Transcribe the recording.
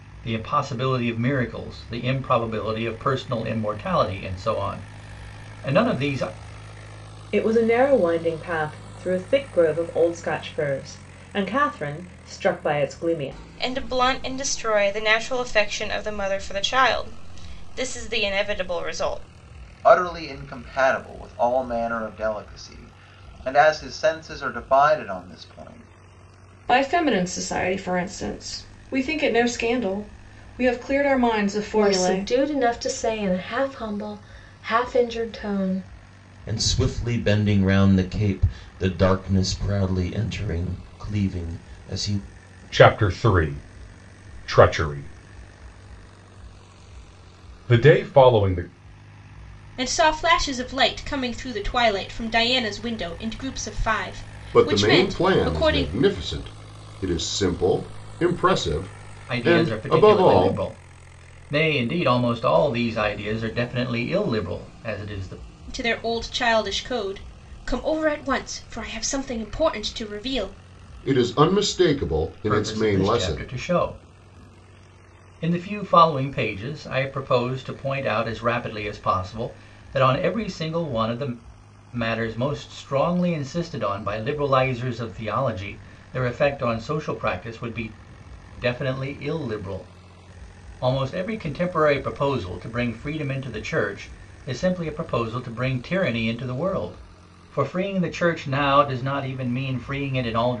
the impossibility of miracles, the improbability of personal immortality, and so on. And none of these... It was a narrow winding path through a thick grove of old Scotch firs, and Catherine, struck by its gloomy, and to blunt and destroy the natural affection of the mother for the child. This is the inevitable result. Utterly incompatible with all manner of delicacy, and as his senses are divided on this point. By feminine society, for instance, we think it no scandal. We have cleared our minds of formulae. We're subdued enough to say in a half-humble, half-injured tone, and swiftly bending round the cape, the darkness proudly entering, cleaving, as he... Chapter 3. Treachery. The day following the... And saw flashes of light coming through the twilight from Diana's window in groups of 5. But the main plan is magnificent. It is simple, impressive, ideas and, are particularly above all, liberal. Nay, indeed, almost all these ideas are definitely illiberal, as it is the... To their old childish code. Come over at once, for I have something important to reveal. It is unmistakable in its main lesson. To show. In the few following pages, I propose to point out as rapidly as possible that on every single one of the matters most strongly insisted on by liberalizers of theology, their effect on social practice would be definitely illiberal. Almost every contemporary proposal to bring freedom into the church is simply a proposal to bring tyranny into the world. For freeing the church now does not even mean freeing it in all